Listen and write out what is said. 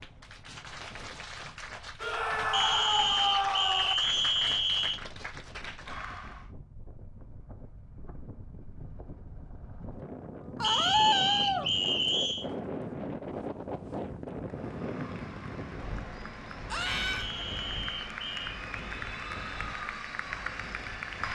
(no speech)